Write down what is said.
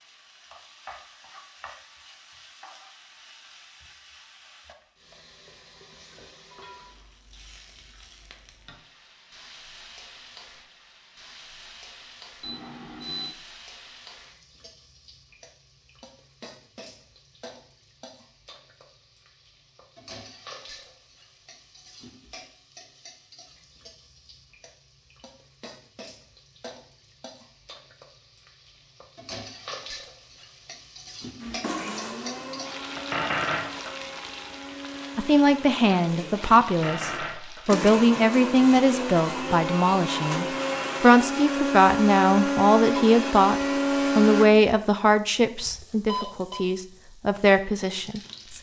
Nothing like the hand of the populace for building everything that is built by demolishing. Vronsky forgot now all that he had thought on the way of the hardships and difficulties of their position.